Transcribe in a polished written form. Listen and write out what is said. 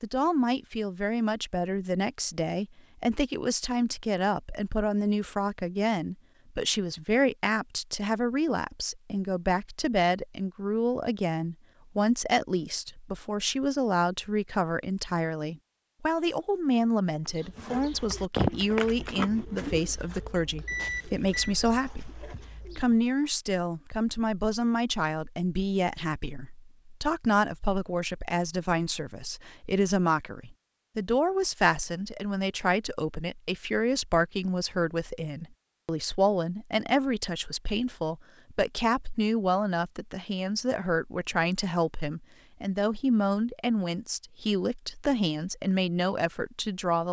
The doll might feel very much better the next day, and think it was time to get up and put on the new frock again, but she was very apt to have a relapse, and go back to bed and gruel again, once at least, before she was allowed to recover entirely. While the old man lamented, Florence was looking eagerly in the face of the clergy. "It makes me so happy. Come nearer still, come to my bosom, my child, and be yet happier. Talk not of public worship as divine service. It is a mockery." The door was fastened, and when they tried to open it, a furious barking was heard within. Really swollen, and every touch was painful, but Cap knew well enough that the hands that hurt were trying to help him, and though he moaned and winced, he licked the hands and made no effort to draw the